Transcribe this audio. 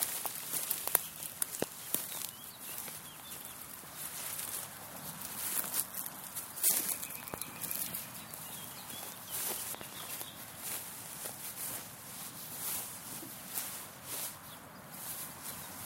(no speech)